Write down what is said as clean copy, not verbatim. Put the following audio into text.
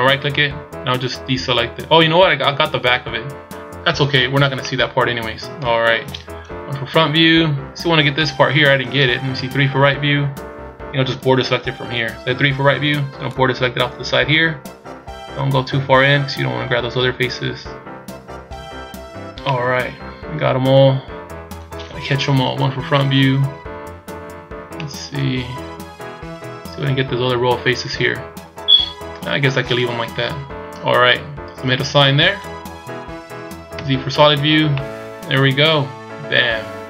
right click it, now just deselect it. Oh, you know what? I got the back of it. That's okay. We're not going to see that part anyways. All right. For front view, still want to get this part here. I didn't get it. Let me see 3 for right view. Just border select it from here. So 3 for right view. It's going to border select it off to the side here. Don't go too far in because you don't want to grab those other faces. All right. Got them all. Gotta catch them all. 1 for front view. Let's see. So we can get this other row of faces here. I guess I could leave them like that. All right. Submit a sign there. Z for solid view. There we go. Bam.